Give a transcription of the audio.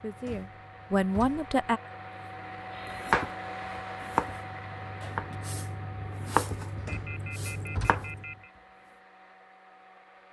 Vizier. When one of the